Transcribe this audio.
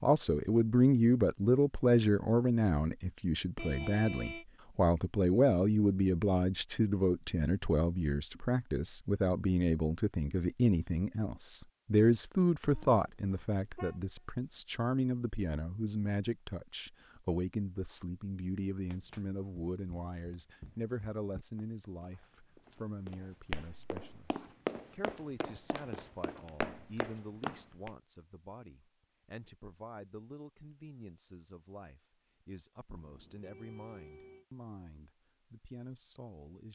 Also, it would bring you but little pleasure or renown if you should play badly, while to play well you would be obliged to devote 10 or 12 years to practice, without being able to think of anything else. There is food for thought in the fact that this Prince Charming of the piano, whose magic touch awakened the sleeping beauty of the instrument of wood and wires, never had a lesson in his life from a mere piano specialist. Carefully to satisfy all, even the least wants of the body, and to provide the little conveniences of life, is uppermost in every mind. The piano's soul is